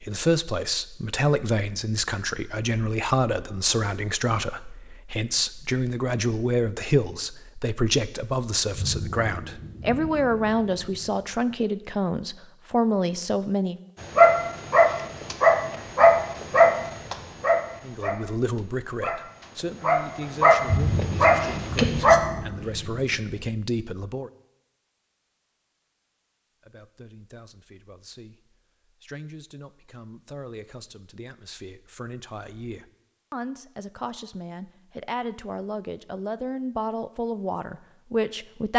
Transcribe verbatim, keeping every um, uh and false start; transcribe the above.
In the first place, metallic veins in this country are generally harder than the surrounding strata. Hence, during the gradual wear of the hills, they project above the surface of the ground. Everywhere around us we saw truncated cones, formerly so many, mingled with a little brick red. Certainly, the exertion of walking was extremely great, and the respiration became deep and laborious. About thirteen thousand feet above the sea, strangers do not become thoroughly accustomed to the atmosphere for an entire year. Hans, as a cautious man, had added to our luggage a leathern bottle full of water, which, without